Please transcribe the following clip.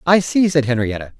"I see," said Henrietta.